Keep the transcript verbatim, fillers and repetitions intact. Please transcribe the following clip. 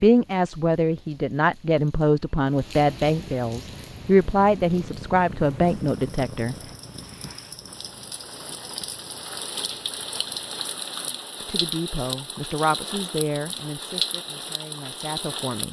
Being asked whether he did not get imposed upon with bad bank bills, he replied that he subscribed to a banknote detector. To the depot, Mister Roberts was there and insisted on carrying my satchel for me.